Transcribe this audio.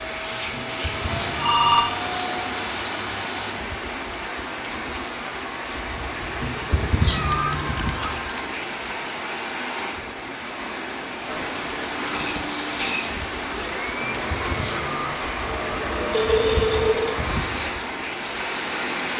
(no speech)